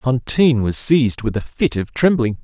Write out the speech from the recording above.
Fantine was seized with a fit of trembling.